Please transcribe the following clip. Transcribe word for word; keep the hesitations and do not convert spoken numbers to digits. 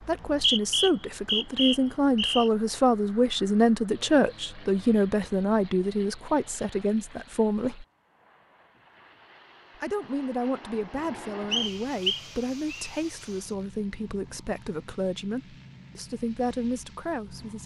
That question is so difficult that he is inclined to follow his father's wishes and enter the church, though you know better than I do that he was quite set against that formerly. I don't mean that I want to be a bad fellow in any way, but I've no taste for the sort of thing people expect of a clergyman. I used to think that of Mister Krauss with his